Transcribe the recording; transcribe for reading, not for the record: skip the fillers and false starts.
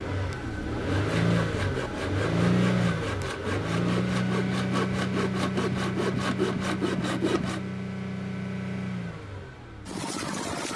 (no speech)